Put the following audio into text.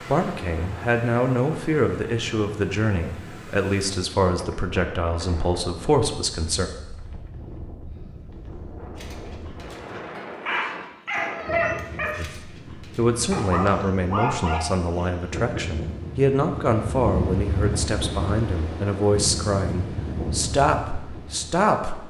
Barbicane had now no fear of the issue of the journey, at least as far as the projectile's impulsive force was concerned. It would certainly not remain motionless on the line of attraction. He had not gone far when he heard steps behind him and a voice crying, "Stop! Stop!"